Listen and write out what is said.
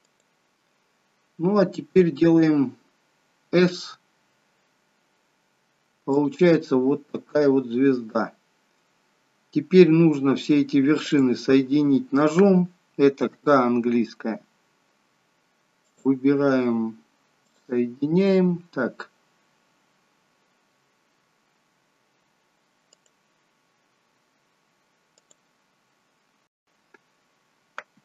Ну а теперь делаем S. Получается вот такая вот звезда. Теперь нужно все эти вершины соединить ножом. Это К английская. Выбираем, соединяем. Так.